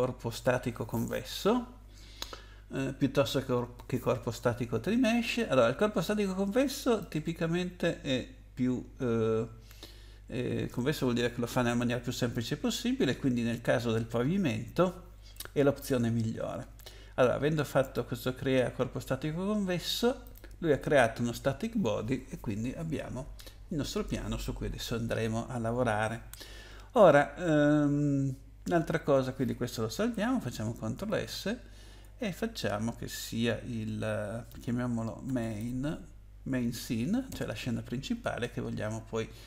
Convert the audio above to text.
corpo statico convesso piuttosto che corpo statico trimesh. Allora, il corpo statico convesso tipicamente è più convesso, vuol dire che lo fa nella maniera più semplice possibile, quindi nel caso del pavimento è l'opzione migliore. Allora, avendo fatto questo crea corpo statico convesso, lui ha creato uno static body e quindi abbiamo il nostro piano su cui adesso andremo a lavorare. Ora, un'altra cosa, quindi questo lo salviamo, facciamo CTRL S e facciamo che sia il, chiamiamolo main scene, cioè la scena principale che vogliamo poi